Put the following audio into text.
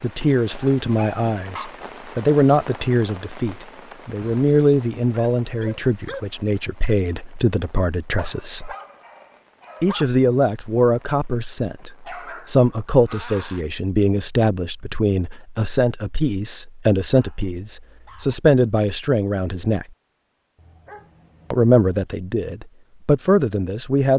The tears flew to my eyes, but they were not the tears of defeat. They were merely the involuntary tribute which nature paid to the departed tresses. Each of the elect wore a copper cent, some occult association being established between a cent apiece and a centipede's, suspended by a string round his neck. Remember that they did. But further than this, we had